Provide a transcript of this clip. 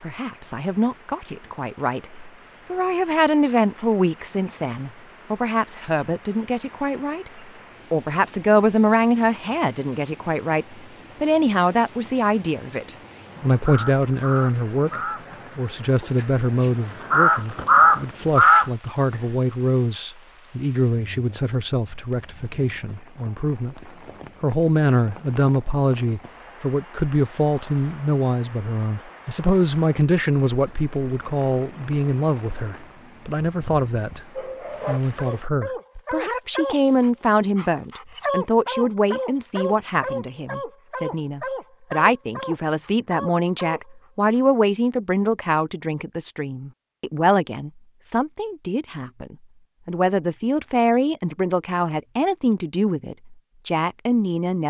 Perhaps I have not got it quite right, for I have had an eventful week since then. Or perhaps Herbert didn't get it quite right. Or perhaps the girl with the meringue in her hair didn't get it quite right. But anyhow, that was the idea of it. When I pointed out an error in her work, or suggested a better mode of working, it would flush like the heart of a white rose, and eagerly she would set herself to rectification or improvement. Her whole manner a dumb apology for what could be a fault in no wise but her own. I suppose my condition was what people would call being in love with her, but I never thought of that. I only thought of her. Perhaps she came and found him burnt, and thought she would wait and see what happened to him, said Nina. But I think you fell asleep that morning, Jack, while you were waiting for Brindle Cow to drink at the stream. Well again, something did happen, and whether the Field Fairy and Brindle Cow had anything to do with it, Jack and Nina never